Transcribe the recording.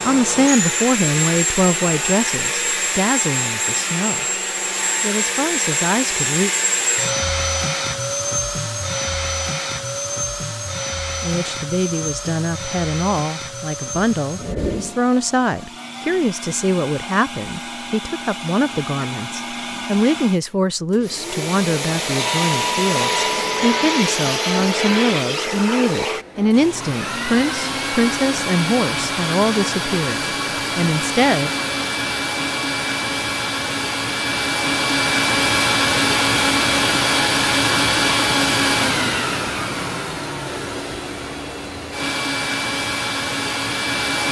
On the sand before him lay 12 white dresses, dazzling as the snow, yet as far as his eyes could reach, in which the baby was done up head and all, like a bundle, was thrown aside. Curious to see what would happen, he took up one of the garments, and leaving his horse loose to wander about the adjoining fields, he hid himself among some willows and waited. In an instant, prince, princess, and horse had all disappeared, and instead,